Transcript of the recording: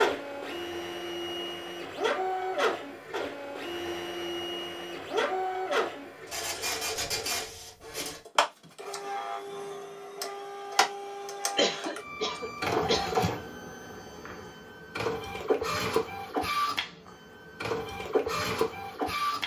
(no speech)